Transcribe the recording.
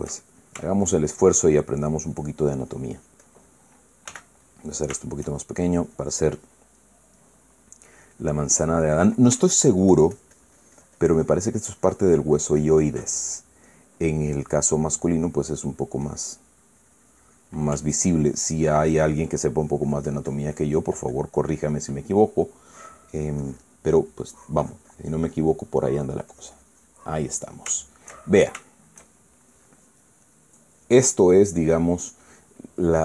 Pues hagamos el esfuerzo y aprendamos un poquito de anatomía. Voy a hacer esto un poquito más pequeño para hacer la manzana de Adán. No estoy seguro, pero me parece que esto es parte del hueso hioides. En el caso masculino, pues es un poco más visible. Si hay alguien que sepa un poco más de anatomía que yo, por favor, corríjame si me equivoco. Pero, pues, vamos, si no me equivoco, por ahí anda la cosa. Ahí estamos. Vea. Esto es, digamos,